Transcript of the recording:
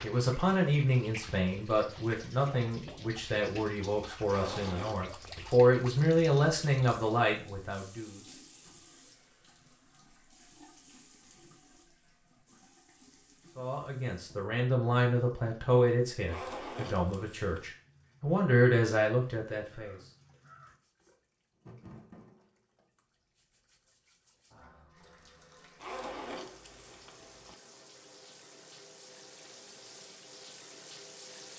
It was upon an evening in Spain, but with nothing which that word evokes for us in the north, for it was merely a lessening of the light without dews. Saw against the random line of the plateau at its head the dome of a church. I wondered as I looked at that face.